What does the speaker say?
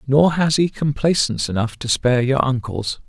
nor has he complacence enough to spare your uncles.